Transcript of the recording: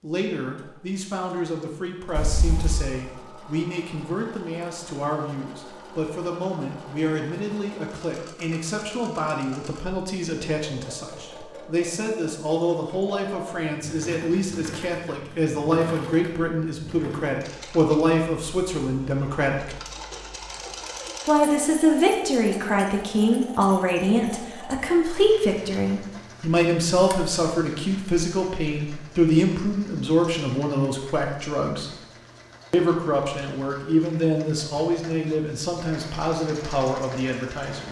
Later, these founders of the free press seem to say, "We may convert the mass to our views, but for the moment, we are admittedly a clique, an exceptional body with the penalties attaching to such." They said this although the whole life of France is at least as Catholic as the life of Great Britain is plutocratic, or the life of Switzerland democratic. "Why, this is a victory," cried the king, all radiant. "A complete victory." He might himself have suffered acute physical pain through the imprudent absorption of one of those quack drugs. Favor corruption at work, even then this always negative and sometimes positive power of the advertiser.